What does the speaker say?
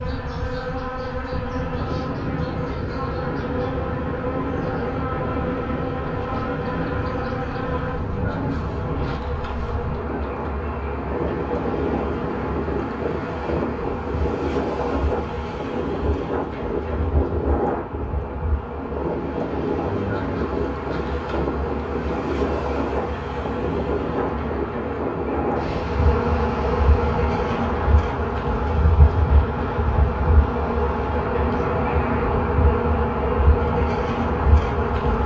(no speech)